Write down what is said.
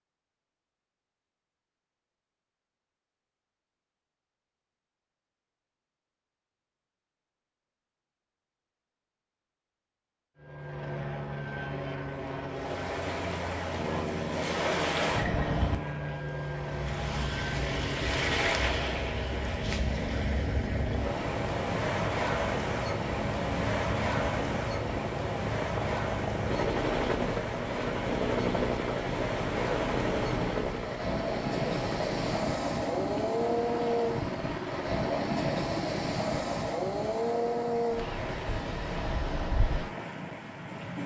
(no speech)